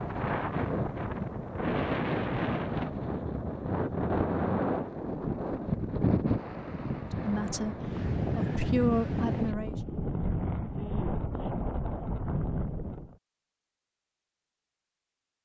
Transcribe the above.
A matter of pure admiration.